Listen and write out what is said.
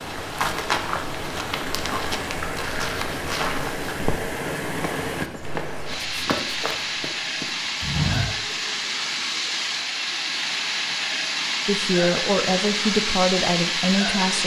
This year, or ever he departed out of any castle